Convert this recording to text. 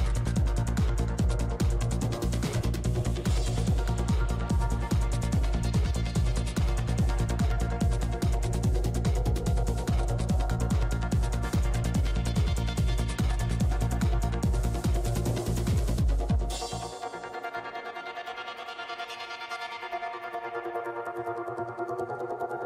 (no speech)